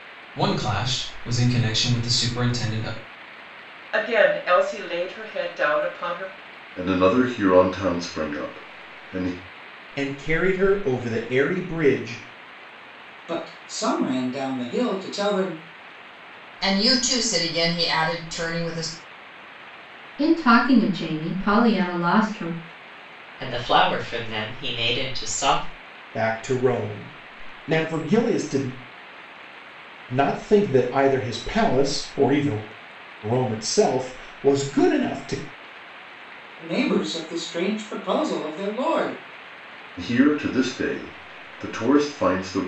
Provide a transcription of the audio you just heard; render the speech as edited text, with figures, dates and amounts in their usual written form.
One clash was in connection with the superintendent of... Again, Elsie laid her head down upon her... And another Huron town sprang up, and carried her over the Erie Bridge. But some ran down the hill to tell them... And you too, City-Yen, he added, turning with his... In talking of Jamie, Pollyanna lost her. And the flour from them he made into soft... Back to Rome. Now Virgilius did not think that either his palace, or even Rome itself, was good enough to... Neighbors of the strange proposal of their lord. Here, to this day, the tourist finds the